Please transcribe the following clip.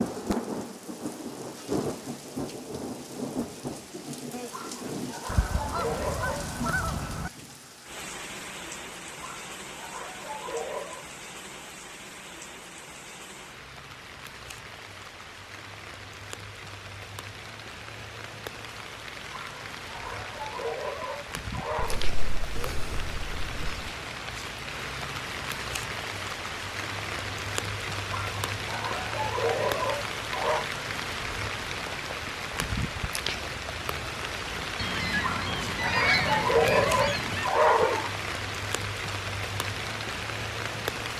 (no speech)